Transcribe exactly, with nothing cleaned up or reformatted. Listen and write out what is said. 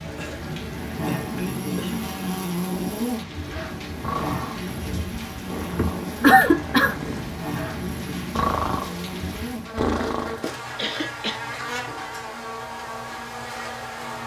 (no speech)